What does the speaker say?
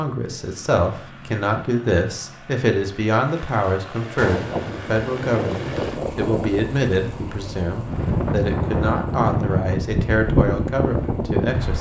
Congress itself cannot do this, if it is beyond the powers conferred on the federal government, it will be admitted, we presume, that it could not authorize a territorial government to exercise